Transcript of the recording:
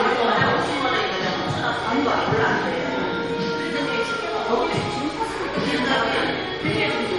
(no speech)